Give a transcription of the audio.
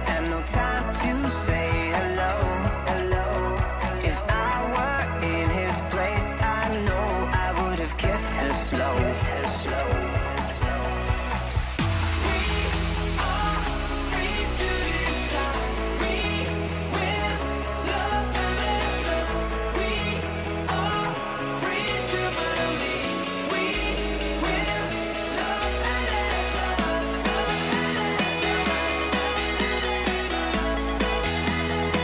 and no time to say hello. If I were in his place, I know I would have kissed her slow.